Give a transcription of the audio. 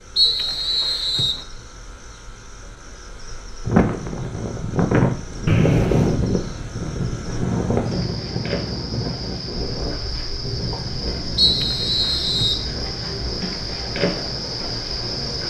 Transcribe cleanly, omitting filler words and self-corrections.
(no speech)